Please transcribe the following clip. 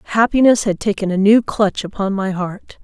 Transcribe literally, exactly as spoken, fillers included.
Happiness had taken a new clutch upon my heart.